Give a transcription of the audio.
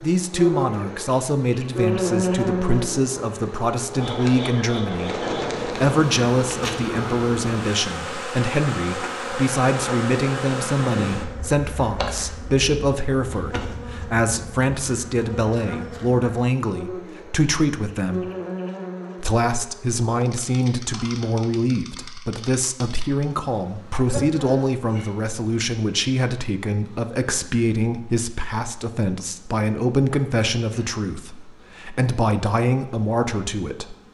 These two monarchs also made advances to the princes of the Protestant League in Germany, ever jealous of the emperor's ambition, and Henry, besides remitting them some money, sent Fox, Bishop of Hereford, as Francis did Belay, Lord of Langley, to treat with them. At last his mind seemed to be more relieved, but this appearing calm proceeded only from the resolution which he had taken of expiating his past offense by an open confession of the truth, and by dying a martyr to it.